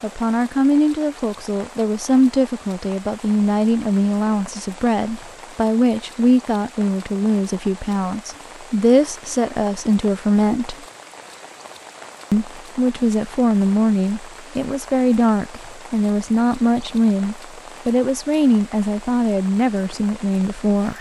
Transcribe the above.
Upon our coming into the forecastle, there was some difficulty about the uniting of the allowances of bread, by which we thought we were to lose a few pounds. This set us into a ferment, which was at 4 a.m. It was very dark, and there was not much wind, but it was raining as I thought I had never seen it rain before.